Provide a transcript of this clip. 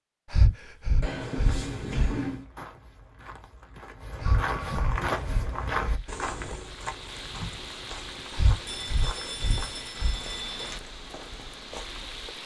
(no speech)